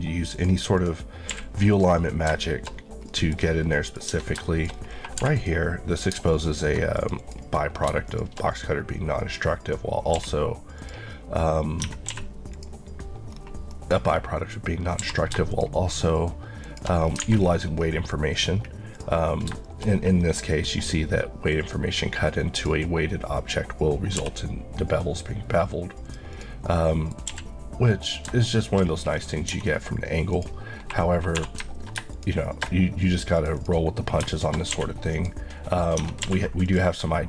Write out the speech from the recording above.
use any sort of view alignment magic to get in there specifically. Right here, this exposes a byproduct of box cutter being non-destructive, while also utilizing weight information. In this case, you see that weight information cut into a weighted object will result in the bevels being beveled, which is just one of those nice things you get from the angle. However, you know, you just got to roll with the punches on this sort of thing. We do have some